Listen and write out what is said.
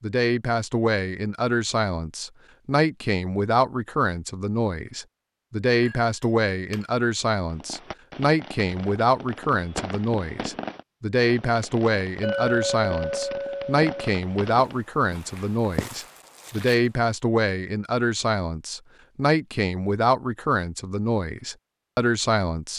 The day passed away in utter silence. Night came without recurrence of the noise. The day passed away in utter silence. Night came without recurrence of the noise. The day passed away in utter silence. Night came without recurrence of the noise. The day passed away in utter silence. Night came without recurrence of the noise. Utter silence.